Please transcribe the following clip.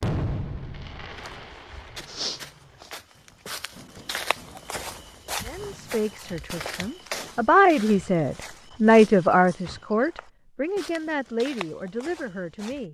Then spake Sir Tristram, "Abide," he said, "knight of Arthur's court, bring again that lady, or deliver her to me."